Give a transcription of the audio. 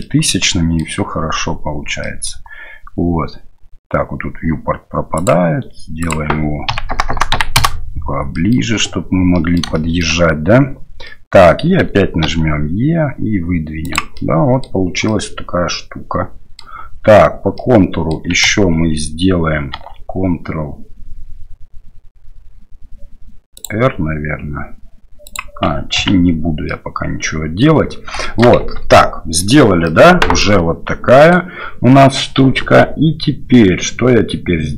тысячными, и все хорошо получается. Вот. Так, вот тут viewport пропадает. Сделаем его поближе, чтобы мы могли подъезжать, да. Так, и опять нажмем E и выдвинем. Да, вот получилась такая штука. Так, по контуру еще мы сделаем Ctrl-R, наверное. Не буду я пока ничего делать. Вот, так, сделали, да? Уже вот такая у нас штучка. И теперь, что я теперь